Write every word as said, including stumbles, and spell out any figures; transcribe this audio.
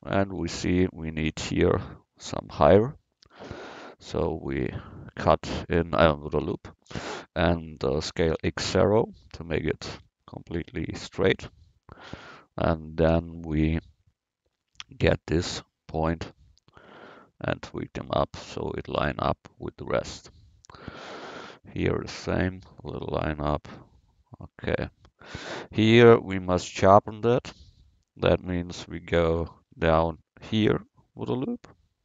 and we see we need here some higher. So we cut in another loop and uh, scale x zero to make it completely straight. And then we get this point and tweak them up so it line up with the rest. Here the same, little line up. Okay. Here we must sharpen that. That means we go down here with a loop